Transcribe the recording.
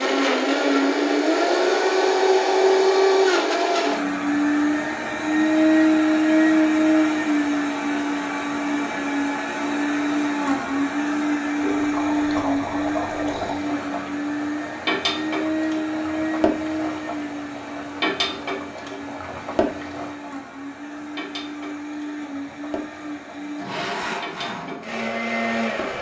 (no speech)